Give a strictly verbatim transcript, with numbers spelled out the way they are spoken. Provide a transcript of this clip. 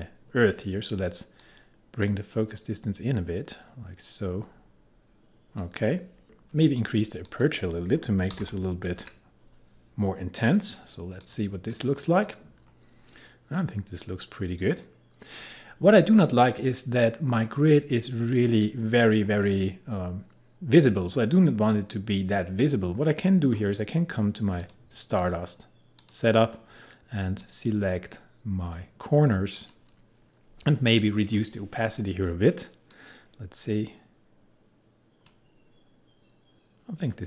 Earth here. So let's bring the focus distance in a bit, like so. Okay, maybe increase the aperture a little bit to make this a little bit more intense. So let's see what this looks like. I think this looks pretty good. What I do not like is that my grid is really very, very um, visible. So I do not want it to be that visible. What I can do here is I can come to my Stardust setup and select my corners and maybe reduce the opacity here a bit. Let's see. I think this